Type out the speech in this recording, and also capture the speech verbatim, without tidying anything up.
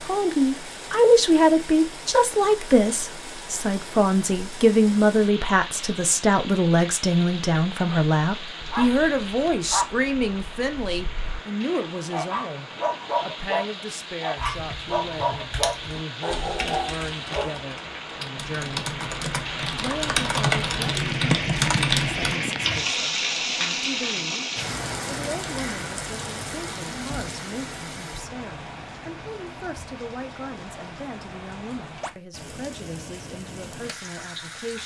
Froggy, I wish we had it be just like this, sighed Phronsie, giving motherly pats to the stout little legs dangling down from her lap. He heard a voice screaming thinly and knew it was his own. A pang of despair shot through Larry when he heard them conferring together on the journey. Where are the other friends? Don't you believe? The old woman was looking thinking hard to make him understand, and pointing first to the white garments and then to the young woman, his prejudices into a personal application.